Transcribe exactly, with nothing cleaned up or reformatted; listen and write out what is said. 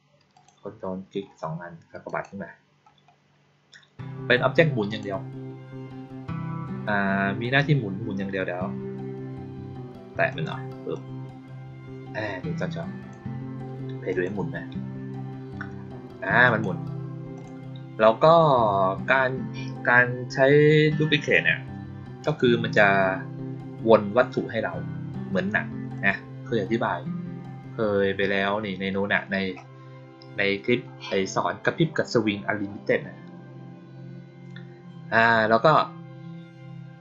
คอนโทรลคลิกสองอันกากบาทขึ้นมาเป็นอ็อบเจกต์หมุนอย่างเดียวอ่ามีหน้าที่หมุนหมุนอย่างเดียวเดี๋ยวแตะมันหน่อยปึ๊บแอบดูจอๆเพย์ดูให้หมุนนะอ่ามันหมุนแล้วก็การการใช้ดูพิเคทเนี่ยก็คือมันจะวนวัตถุให้เราเหมือนหนังนะเคยอธิบายเคยไปแล้วนี่ในโน้นนะในในคลิปไอสอนกระพริบกับสวิงอันลิมิเต็ดนะอ่าแล้วก็